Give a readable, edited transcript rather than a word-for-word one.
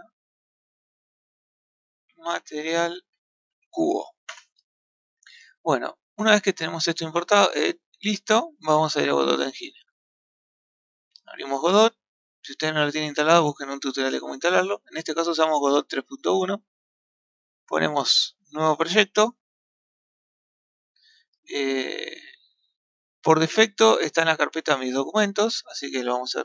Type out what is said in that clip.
material cubo. Bueno, una vez que tenemos esto importado, listo, vamos a ir a Godot Engine. Abrimos Godot. Si ustedes no lo tienen instalado, busquen un tutorial de cómo instalarlo. En este caso usamos Godot 3.1. Ponemos nuevo proyecto. Por defecto está en la carpeta mis documentos, así que lo vamos a